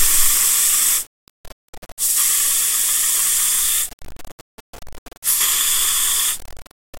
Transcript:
(no speech)